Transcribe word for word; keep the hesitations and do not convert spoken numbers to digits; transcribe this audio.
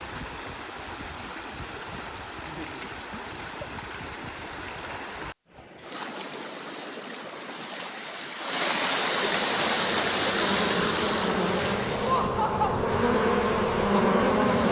(no speech)